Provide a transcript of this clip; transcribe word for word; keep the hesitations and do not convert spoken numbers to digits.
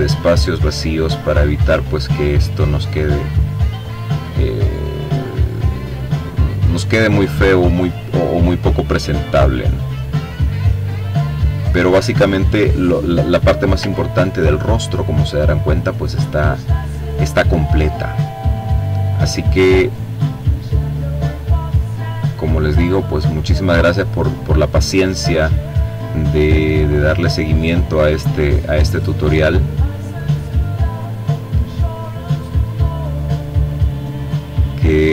espacios vacíos para evitar pues que esto nos quede eh, nos quede muy feo muy, o muy poco presentable, ¿no? Pero básicamente lo, la, la parte más importante del rostro, como se darán cuenta, pues está, está completa. Así que, como les digo, pues muchísimas gracias por, por la paciencia de, de darle seguimiento a este, a este tutorial. Que